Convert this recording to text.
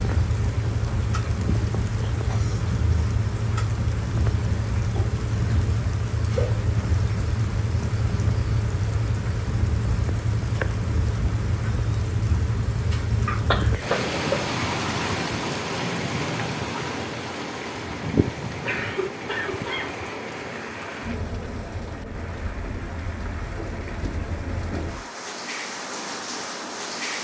(no speech)